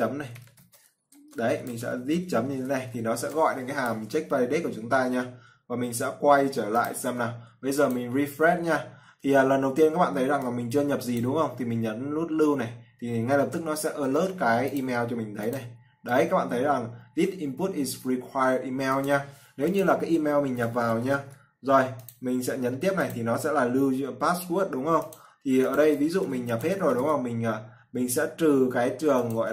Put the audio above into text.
chấm này. Đấy, mình sẽ this chấm như thế này thì nó sẽ gọi đến cái hàm check validate của chúng ta nha. Và mình sẽ quay trở lại xem nào. Bây giờ mình refresh nha. Thì lần đầu tiên các bạn thấy rằng là mình chưa nhập gì đúng không? Thì mình nhấn nút lưu này. Thì ngay lập tức nó sẽ alert cái email cho mình thấy này. Đấy, các bạn thấy rằng this input is required email nha. Nếu như là cái email mình nhập vào nha. Rồi, mình sẽ nhấn tiếp này thì nó sẽ là lưu password đúng không? Thì ở đây ví dụ mình nhập hết rồi đúng không? Mình sẽ trừ cái trường gọi